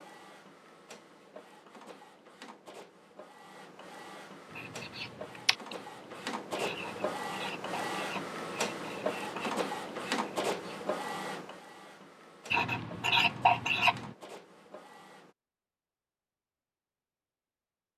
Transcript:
(no speech)